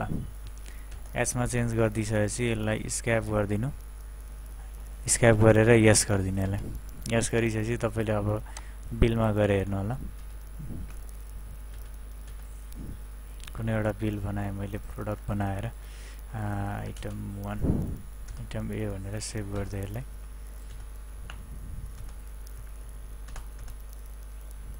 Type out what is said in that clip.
एचमा change गरिदिसकेपछि यसलाई स्क्याप गरिदिनु स्क्याप गरेर यस गरिदिनु यसलाई यस गरिसकेपछि तपाईले अब बिलमा गएर हेर्नु होला कुनै एउटा बिल बनाए मैले प्रोडक्ट बनाएर आइटम 1 आइटम A भनेर सेभ गर्दै यसलाई